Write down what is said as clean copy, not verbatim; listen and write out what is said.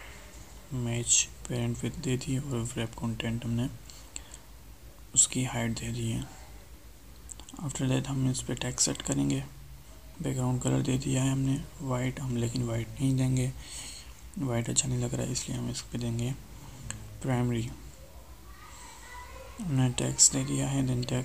Match parent with दे दी है और wrap content हमने उसकी हाइट दे दी है। आफ्टर दैट हम इस पर टेक्स्ट सेट करेंगे। बैकग्राउंड कलर दे दिया है हमने वाइट, हम लेकिन वाइट नहीं देंगे, वाइट अच्छा नहीं लग रहा है, इसलिए हम इस पर देंगे प्राइमरी। हमने टेक्स्ट दे दिया है, देन